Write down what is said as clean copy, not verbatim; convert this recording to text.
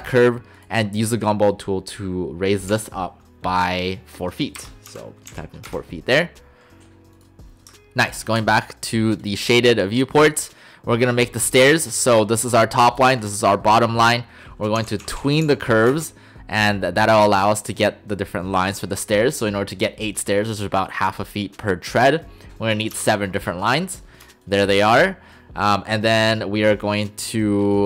curve and use the gumball tool to raise this up by 4 feet. So type in 4 feet there. Nice. Going back to the shaded viewports, we're going to make the stairs. So this is our top line, this is our bottom line. We're going to tween the curves, and that'll allow us to get the different lines for the stairs. So in order to get 8 stairs, which is about ½ a feet per tread, we're going to need 7 different lines. There they are. And then we are going to